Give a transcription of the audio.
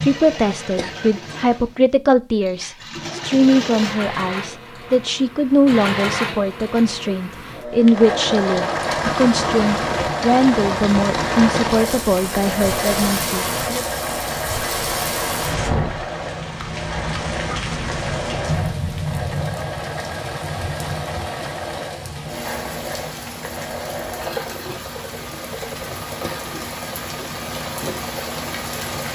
She protested with hypocritical tears streaming from her eyes that she could no longer support the constraint in which she lived, a constraint rendered the more insupportable by her pregnancy.